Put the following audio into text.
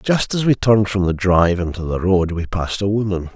Just as we turned from the drive into the road, we passed a woman.